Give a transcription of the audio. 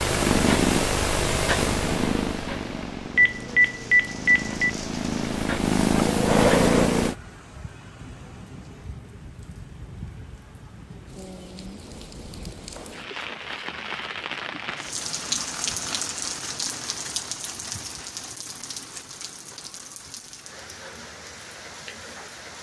(no speech)